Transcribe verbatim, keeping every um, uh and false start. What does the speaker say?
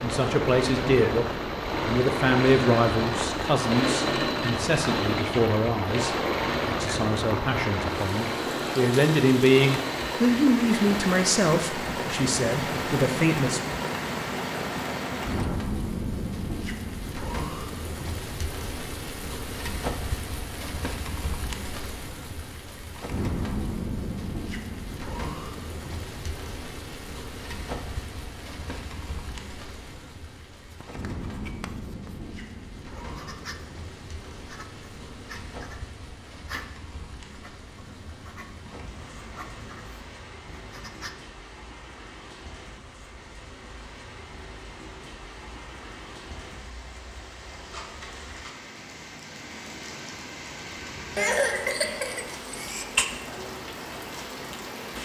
in such a place as Deirdre, and with a family of rivals, cousins, incessantly before her eyes, exercise her passions upon them, we have ended in being... "Will you leave me to myself?" she said, with a faintness.